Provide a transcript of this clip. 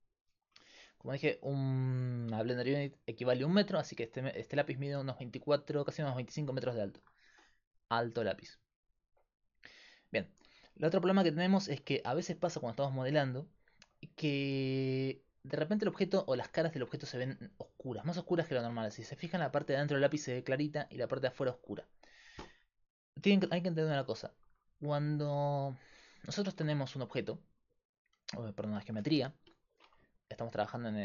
Como dije, una Blender Unit equivale a 1 metro, así que este lápiz mide unos 24, casi unos 25 metros de alto. Alto lápiz. Bien, el otro problema que tenemos es que a veces pasa cuando estamos modelando que de repente el objeto o las caras del objeto se ven oscuras, más oscuras que lo normal. Si se fijan, la parte de adentro del lápiz se ve clarita y la parte de afuera oscura. Hay que entender una cosa. Cuando nosotros tenemos un objeto, perdón, es geometría, estamos trabajando en